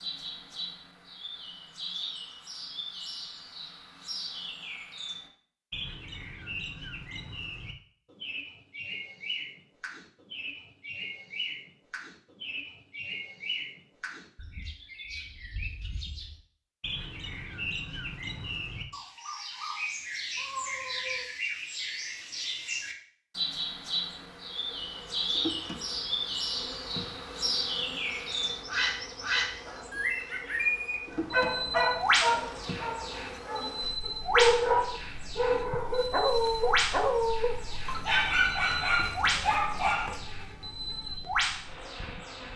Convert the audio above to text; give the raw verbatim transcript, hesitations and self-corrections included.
(no speech)